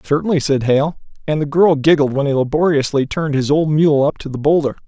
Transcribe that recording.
"Certainly," said Hale, and the girl giggled when he laboriously turned his old mule up to the boulder.